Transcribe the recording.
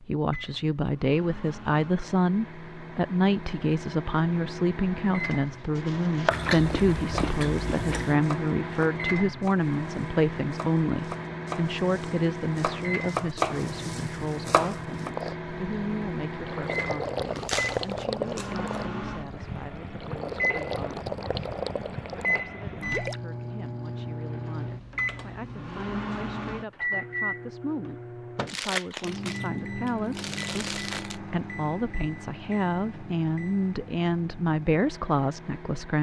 He watches you by day with his eye the sun. At night he gazes upon your sleeping countenance through the moon. Then too he supposed that his grandmother referred to his ornaments and playthings only. In short, it is the mystery of mysteries who controls all things, to whom you will make your first compliment, and she really is not fully satisfied with the girl's great art. Perhaps it had not occurred to him what she really wanted. Why, I could find my way straight up to that cot this moment, if I was once inside the palace. And all the paints I have, and my bear's claws necklace,